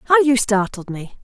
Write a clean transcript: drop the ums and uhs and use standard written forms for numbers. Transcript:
How you startled me.